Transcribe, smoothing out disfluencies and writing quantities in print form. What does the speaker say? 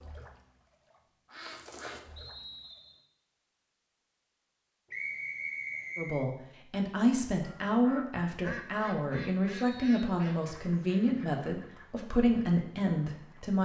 And I spent hour after hour in reflecting upon the most convenient method of putting an end